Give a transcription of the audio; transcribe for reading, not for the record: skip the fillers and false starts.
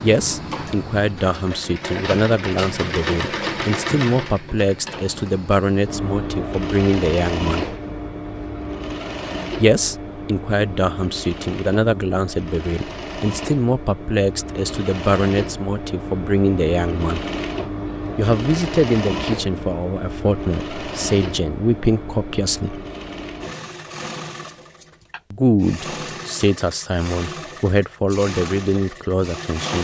"Yes?" inquired Durham City with another glance at the room, and still more perplexed as to the baronet's motive for bringing the young man. "Yes?" inquired Durham City with another glance at Beryl, and still more perplexed as to the baronet's motive for bringing the young man. "You have visited in the kitchen for over a fortnight," said Jane, weeping copiously. "Good," said Sir Simon, who had followed the reading with close attention.